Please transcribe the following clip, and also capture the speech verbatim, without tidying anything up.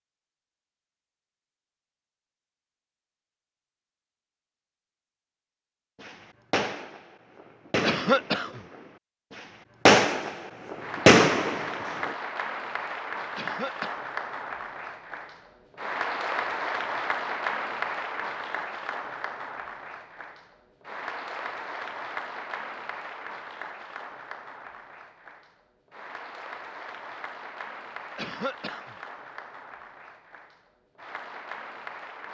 (no speech)